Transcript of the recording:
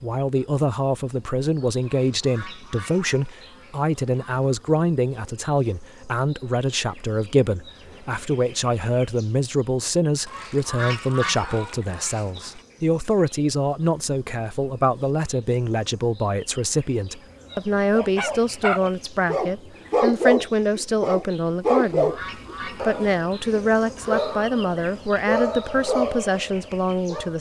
While the other half of the prison was engaged in devotion, I did an hour's grinding at Italian and read a chapter of Gibbon, after which I heard the miserable sinners return from the chapel to their cells. The authorities are not so careful about the letter being legible by its recipient. Of Niobe still stood on its bracket, and the French window still opened on the garden. But now, to the relics left by the mother, were added the personal possessions belonging to the